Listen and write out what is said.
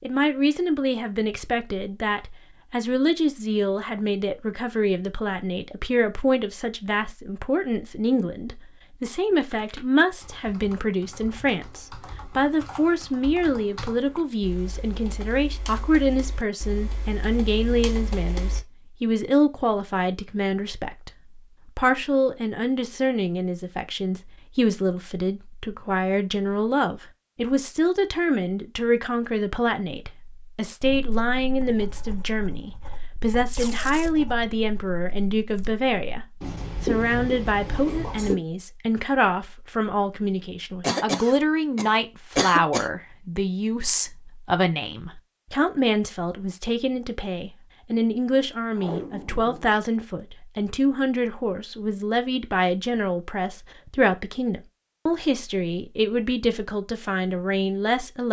It might reasonably have been expected that, as religious zeal had made the recovery of the Palatinate appear a point of such vast importance in England, the same effect must have been produced in France by the force merely of political views and considerations. Awkward in his person and ungainly in his manners, he was ill qualified to command respect. Partial and undiscerning in his affections, he was little fitted to acquire general love. It was still determined to reconquer the Palatinate, a state lying in the midst of Germany, possessed entirely by the Emperor and Duke of Bavaria, surrounded by potent enemies, and cut off from all communication with him. A glittering night flower, the use of a name. Count Mansfeld was taken into pay, and an English army of 12,000 foot and 200 horse was levied by a general press throughout the kingdom. In all history it would be difficult to find a reign less